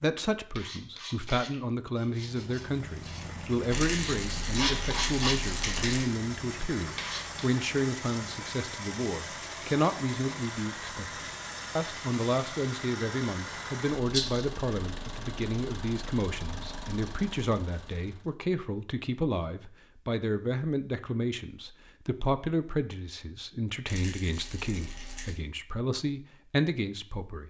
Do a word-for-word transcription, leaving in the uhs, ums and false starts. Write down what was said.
that such persons who fatten on the calamities of their country will ever embrace any effectual measure for bringing an end to a period or ensuring a final success to the war cannot reasonably be expected. Fast on the last Wednesday of every month had been ordered by the Parliament at the beginning of these commotions, and their preachers on that day were careful to keep alive, by their vehement declamations, the popular prejudices entertained against the king, against prelacy, and against popery.